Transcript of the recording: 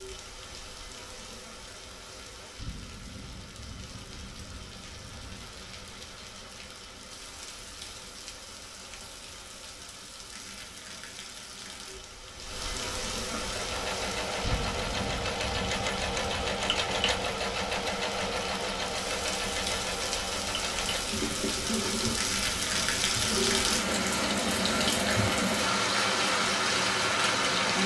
(no speech)